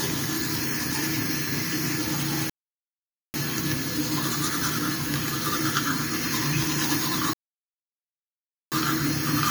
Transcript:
(no speech)